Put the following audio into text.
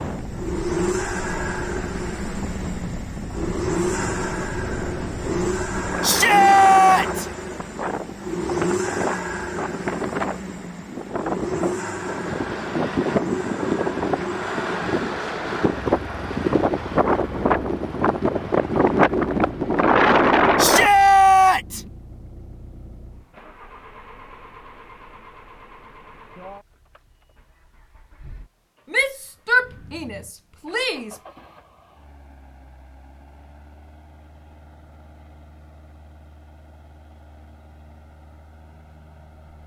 Mr. Penis, please.